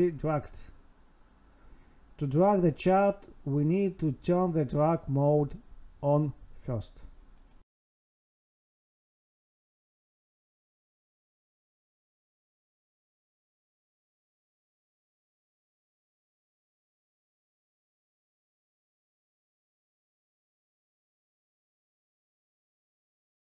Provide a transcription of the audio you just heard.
dragged. To drag the chart, we need to turn the drag mode on first.